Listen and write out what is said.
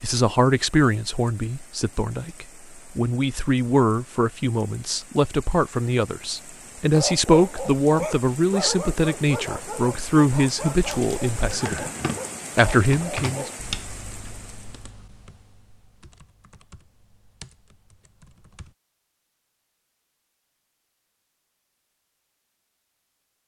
"This is a hard experience, Hornby," said Thorndyke, when we three were, for a few moments, left apart from the others. And as he spoke, the warmth of a really sympathetic nature broke through his habitual impassivity. After him came